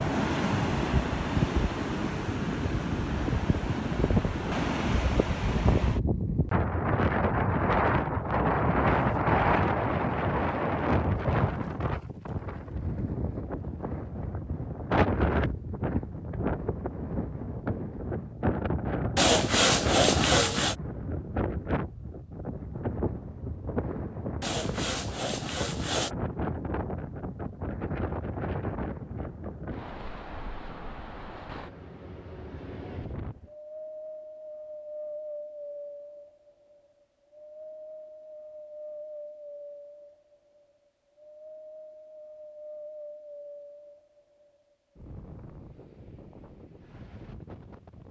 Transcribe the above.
(no speech)